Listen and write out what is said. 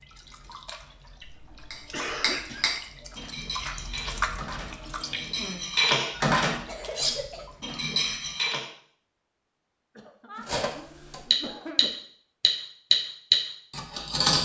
(no speech)